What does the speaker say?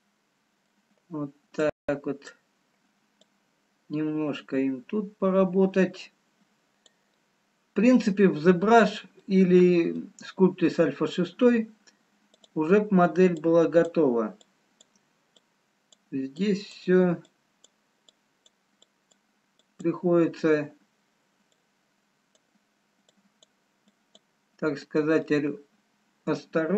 Вот так вот. Немножко им тут поработать. В принципе, в ZBrush или Sculptris Alpha 6 уже модель была готова. Здесь все приходится, так сказать, осторожно.